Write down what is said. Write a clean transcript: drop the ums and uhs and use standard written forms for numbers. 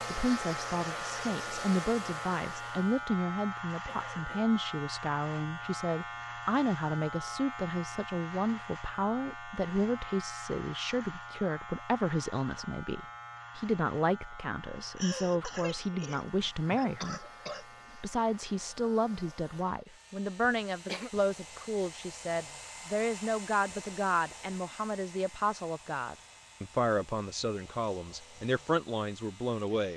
The princess thought of the snakes and the birds' advice, and lifting her head from the pots and pans she was scouring, she said, "I know how to make a soup that has such a wonderful power that whoever tastes it is sure to be cured, whatever his illness may be." He did not like the Countess, and so, of course, he did not wish to marry her. Besides, he still loved his dead wife. When the burning of the clothes had cooled, she said, "There is no God but the God, and Muhammad is the apostle of God." Fire upon the southern columns, and their front lines were blown away.